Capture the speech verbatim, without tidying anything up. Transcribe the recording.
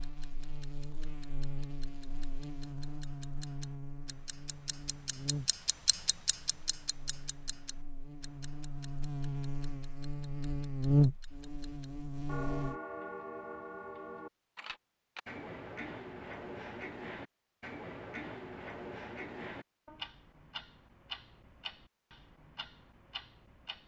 (no speech)